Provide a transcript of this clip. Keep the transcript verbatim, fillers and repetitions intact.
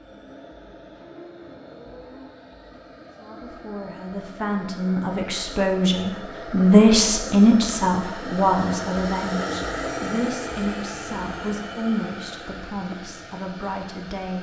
Saw before her the phantom of exposure. This in itself was a revenge. This in itself was almost the promise of a brighter day.